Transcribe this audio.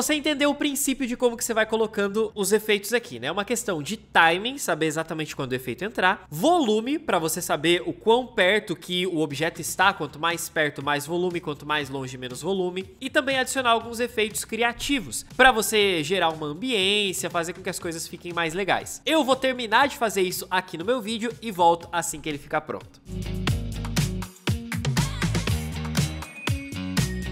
Você entendeu o princípio de como que você vai colocando os efeitos aqui, né? É uma questão de timing, saber exatamente quando o efeito entrar, volume, para você saber o quão perto que o objeto está, quanto mais perto, mais volume, quanto mais longe, menos volume, e também adicionar alguns efeitos criativos, para você gerar uma ambiência, fazer com que as coisas fiquem mais legais. Eu vou terminar de fazer isso aqui no meu vídeo e volto assim que ele ficar pronto.